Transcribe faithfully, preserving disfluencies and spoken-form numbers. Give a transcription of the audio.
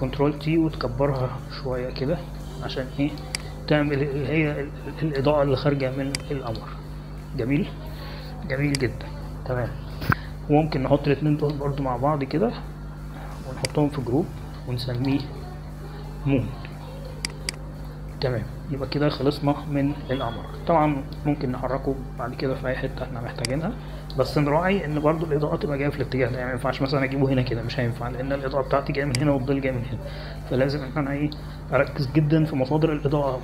كنترول تي وتكبرها شويه كده عشان ايه تعمل هي الاضاءه اللي خارجه من القمر. جميل جميل جدا. تمام. وممكن نحط الاثنين دول برضو مع بعض كده ونحطهم في جروب ونسميه مون. تمام. يبقى كده خلصنا من القمر. طبعا ممكن نحركه بعد كده في اي حته احنا محتاجينها، بس نراعي ان برضو الاضاءه تبقى جايه في الاتجاه ده. يعني ما ينفعش مثلا اجيبه هنا كده، مش هينفع، لان الاضاءه بتاعتي جايه من هنا والظل جاي من هنا. فلازم ان انا ايه اركز جدا في مصادر الاضاءه